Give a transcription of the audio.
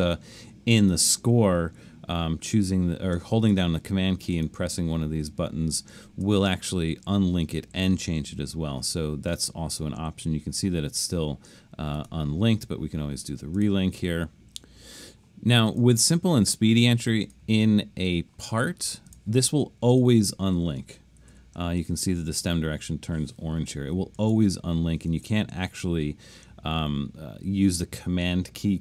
in the score, choosing or holding down the command key and pressing one of these buttons will actually unlink it and change it as well. So that's also an option. You can see that it's still unlinked, but we can always do the relink here. Now, with simple and speedy entry in a part, this will always unlink. You can see that the stem direction turns orange here. It will always unlink, and you can't actually use the command key